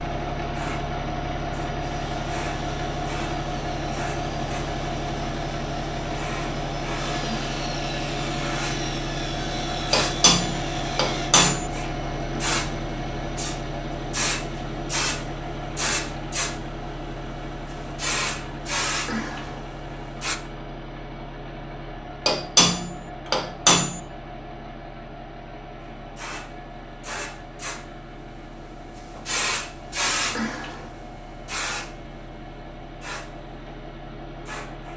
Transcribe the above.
(no speech)